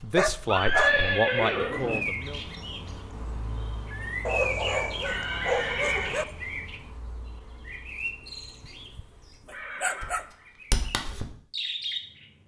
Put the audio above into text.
This flight, on what might be called a milk...